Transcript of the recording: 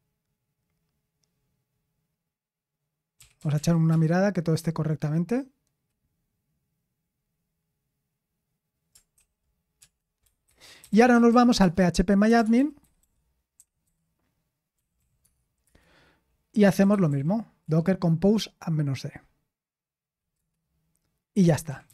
Vamos a echar una mirada que todo esté correctamente. Y ahora nos vamos al phpMyAdmin y hacemos lo mismo. Docker compose -c. Y ya está.